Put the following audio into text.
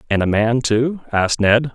And a man, too?" asked Ned.